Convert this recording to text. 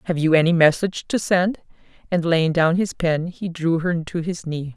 Have you any message to send?" And laying down his pen, he drew her to his knee.